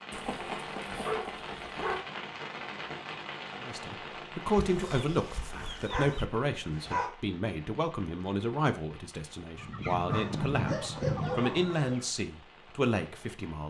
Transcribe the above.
It caused him to overlook the fact that no preparations had been made to welcome him on his arrival at his destination, while it collapsed from an inland sea to a lake 50 miles